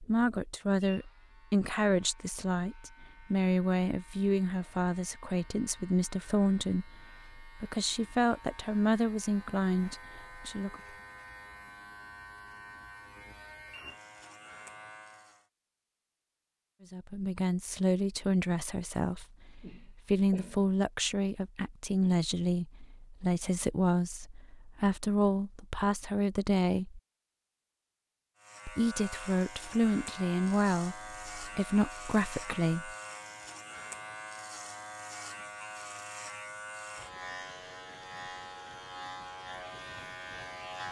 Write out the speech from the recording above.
Margaret rather encouraged the slight, merry way of viewing her father's acquaintance with Mr. Thornton, because she felt that her mother was inclined to look upon up and began slowly to undress herself, feeling the full luxury of acting leisurely, late as it was. After all, the past hurry of the day. Edith wrote fluently and well, if not graphically.